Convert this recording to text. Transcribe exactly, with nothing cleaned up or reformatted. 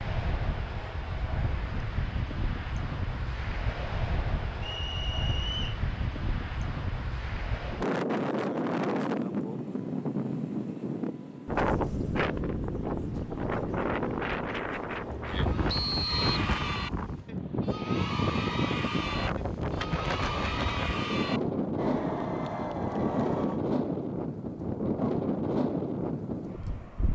(no speech)